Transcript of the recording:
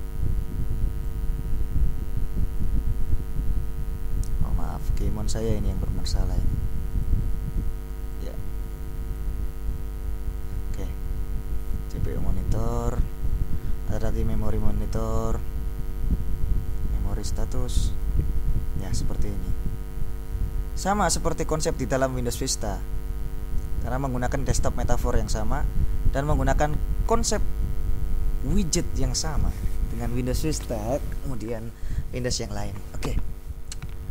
Oh maaf, keymon saya ini yang bermasalah ini. Ya. Oke. CPU monitor. Ada tadi memori monitor. Memori status. Ya, seperti ini. Sama seperti konsep di dalam Windows Vista. Karena menggunakan desktop metafor yang sama dan menggunakan konsep widget yang sama dengan Windows Vista, kemudian Windows yang lain. Oke.